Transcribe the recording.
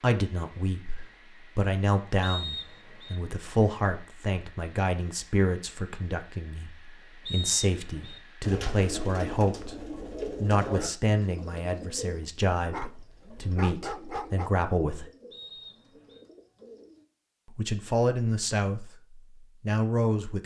I did not weep, but I knelt down, and with a full heart thanked my guiding spirits for conducting me in safety to the place where I hoped, notwithstanding my adversary's jibe, to meet and grapple with it. Which had fallen in the south, now rose with